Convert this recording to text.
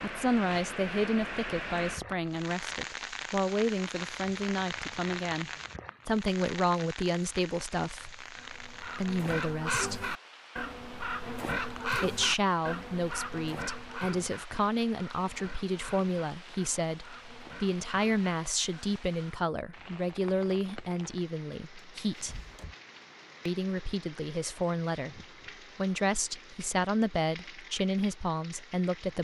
At sunrise they hid in a thicket by a spring and rested, while waiting for the friendly night to come again. Something went wrong with the unstable stuff, and you know the rest. "It shall," Noakes breathed, and as if conning an oft-repeated formula, he said, "The entire mass should deepen in color, regularly and evenly. Heat." Reading repeatedly his foreign letter. When dressed, he sat on the bed, chin in his palms, and looked at the